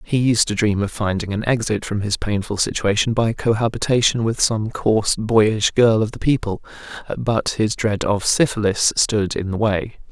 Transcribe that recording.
He used to dream of finding an exit from his painful situation by cohabitation with some coarse, boyish girl of the people, but his dread of syphilis stood in the way.